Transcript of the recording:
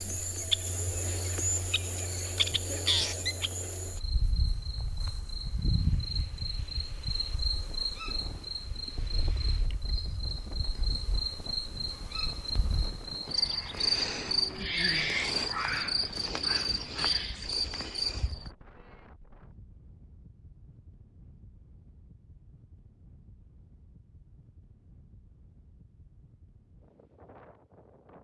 (no speech)